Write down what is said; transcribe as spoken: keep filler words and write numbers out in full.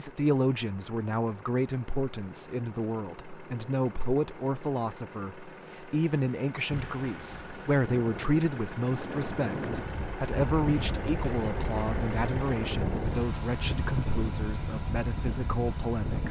theologians were now of great importance in the world, and no poet or philosopher, even in ancient Greece, where they were treated with most respect, had ever reached equal applause and admiration with those wretched composers of metaphysical polemics.